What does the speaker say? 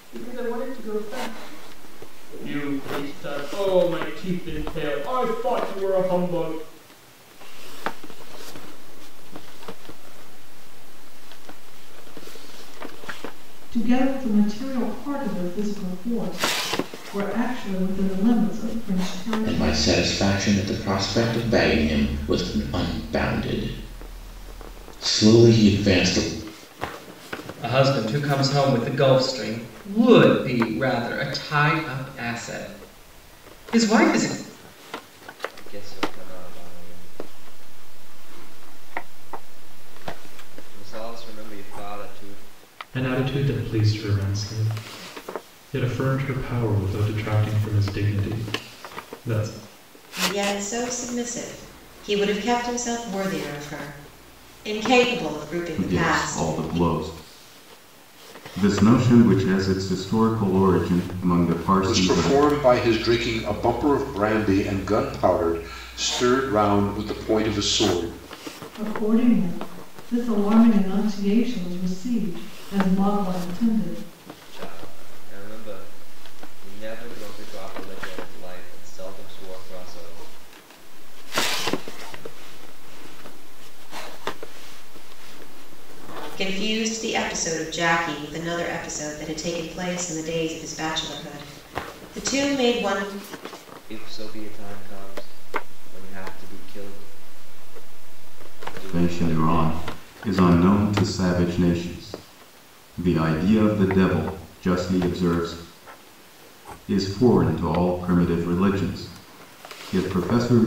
Because I wanted to go fast. You priestess, oh my teeth didn't fail. I thought you were a humbug. To get the material part of their physical force were actually within the limits of the French territory. And my satisfaction at the prospect of bagging him was unbounded. Slowly he advanced. A husband who comes home with the Gulf Stream would be rather a tied-up asset. His wife is... An attitude that pleased her immensely, yet affirmed her power without detracting from his dignity. Thus. And yet so submissive, he would have kept himself worthier of her, incapable of grouping the past. All the blows. This notion, which has its historical origin among the Parsis, was performed by his drinking a bumper of brandy and gunpowder stirred round with the point of a sword. Accordingly, this alarming annunciation was received as Magua intended. Now remember, he never drank a drop of liquor in his life and seldom swore crossover. Confused the episode of Jackie with another episode that had taken place in the days of his bachelorhood. The two made one. If so be a time comes when you have to be killed. Nation Iran is unknown to savage nations. The idea of the devil, justly observes, is foreign to all primitive religions. Yet Professor